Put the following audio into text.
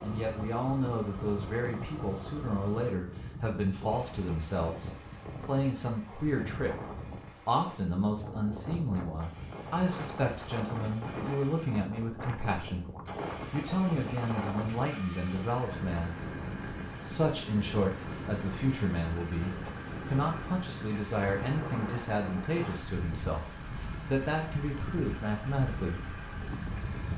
And yet we all know that those very people sooner or later have been false to themselves, playing some queer trick, often a most unseemly one. I suspect, gentlemen, you are looking at me with compassion. You tell me again of an enlightened and developed man, such, in short, as the future man will be, cannot consciously desire anything disadvantageous to himself, that can be proved mathematically.